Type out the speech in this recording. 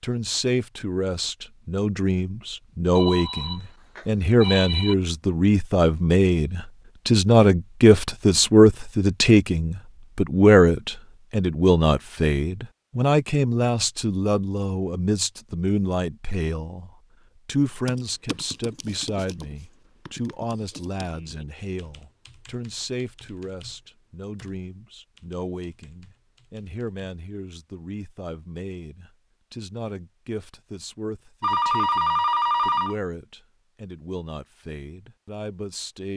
turns safe to rest, no dreams, no waking. And here, man, here's the wreath I've made. 'Tis not a gift that's worth the taking, but wear it, and it will not fade. When I came last to Ludlow amidst the moonlight pale, 2 friends kept step beside me, 2 honest lads in hail. Turned safe to rest, no dreams, no waking. And here, man, here's the wreath I've made. 'Tis not a gift that's worth the taking, but wear it, and it will not fade. I but stay